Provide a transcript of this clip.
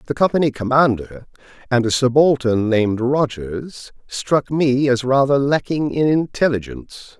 The company commander and a subaltern named Rogers struck me as rather lacking in intelligence.